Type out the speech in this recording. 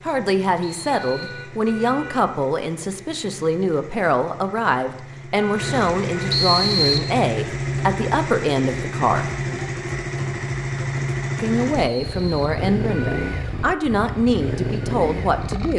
Hardly had he settled when a young couple in suspiciously new apparel arrived and were shown into drawing room A at the upper end of the car. Looking away from Nora and Brenda, I do not need to be told what to do.